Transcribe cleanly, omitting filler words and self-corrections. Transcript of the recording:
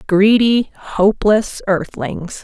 greedy, hopeless earthlings.